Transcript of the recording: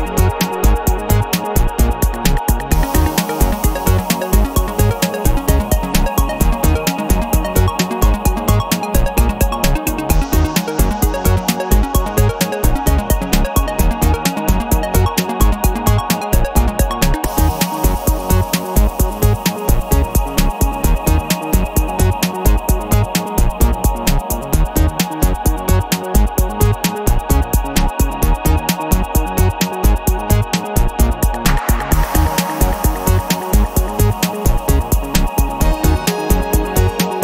(no speech)